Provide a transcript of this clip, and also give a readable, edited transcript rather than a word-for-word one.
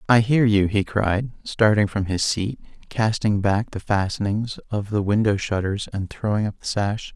"I hear you," he cried, starting from his seat, casting back the fastenings of the window shutters and throwing up the sash.